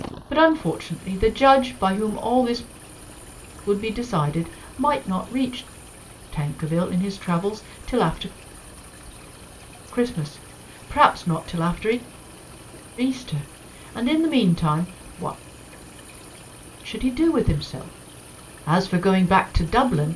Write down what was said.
But unfortunately the judge by whom all this would be decided might not reach Tankerville in his travels till after Christmas, perhaps not till after Easter, and in the meantime what should he do with himself? As for going back to Dublin,